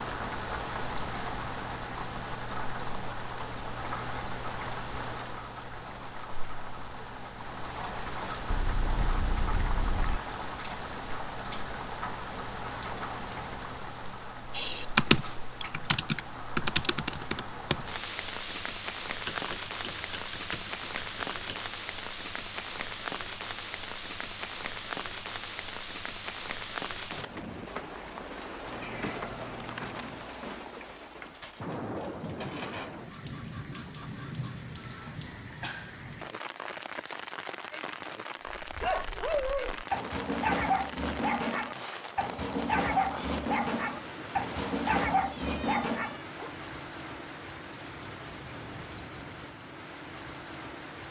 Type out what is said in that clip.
(no speech)